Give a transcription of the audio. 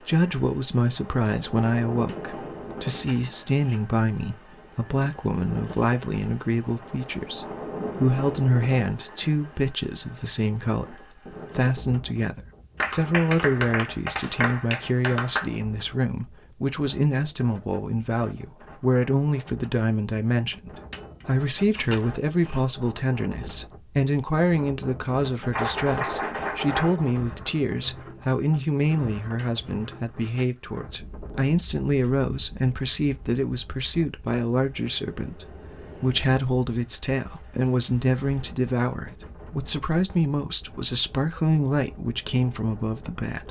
Judge what was my surprise when I awoke, to see standing by me a black woman of lively and agreeable features, who held in her hand 2 bitches of the same colour, fastened together. Several other rarities detained my curiosity in this room, which was inestimable in value, were it only for the diamond I mentioned. I received her with every possible tenderness, and inquiring into the cause of her distress, she told me with tears how inhumanly her husband had behaved towards her. I instantly arose, and perceived that it was pursued by a larger serpent, which had hold of its tail, and was endeavouring to devour it. What surprised me most was a sparkling light which came from above the bed.